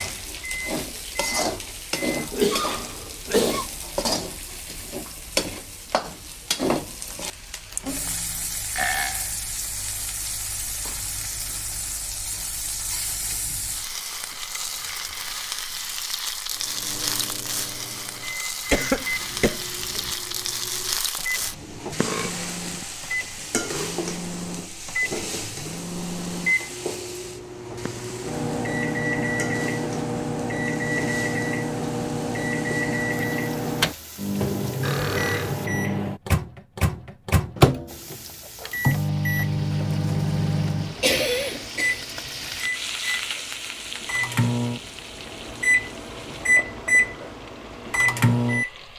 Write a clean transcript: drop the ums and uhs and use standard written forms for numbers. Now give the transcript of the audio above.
(no speech)